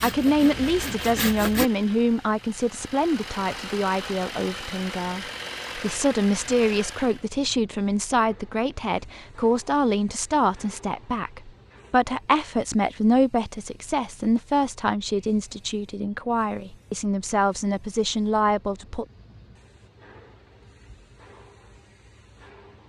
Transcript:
I could name at least a dozen young women whom I consider splendid types of the ideal Overton girl. The sudden mysterious croak that issued from inside the great head caused Arline to start and step back. But her efforts met with no better success than the first time she had instituted inquiry, placing themselves in a position liable to put